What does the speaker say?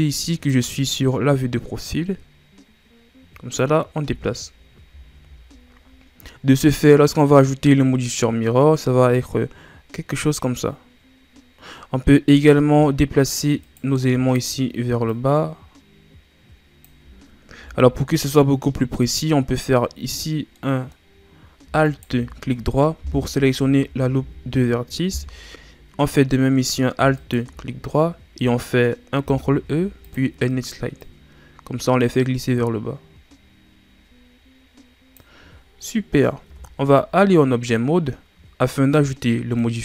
ici que je suis sur la vue de profil. Comme ça là, on déplace. De ce fait, lorsqu'on va ajouter le modifier mirror, ça va être quelque chose comme ça. On peut également déplacer nos éléments ici vers le bas. Alors pour que ce soit beaucoup plus précis, on peut faire ici un Alt, clic droit pour sélectionner la loupe de vertice. On fait de même ici un Alt, clic droit et on fait un CTRL E puis un Edge Slide. Comme ça on les fait glisser vers le bas. Super. On va aller en objet mode afin d'ajouter le modifier